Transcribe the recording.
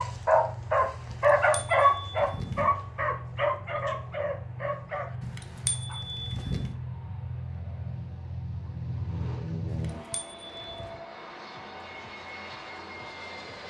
(no speech)